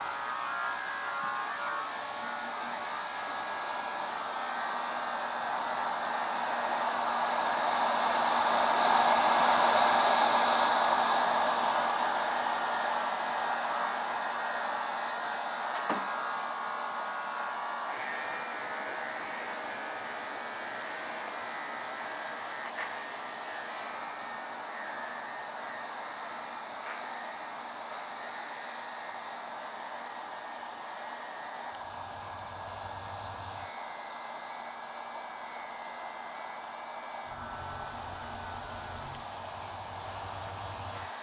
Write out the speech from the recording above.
(no speech)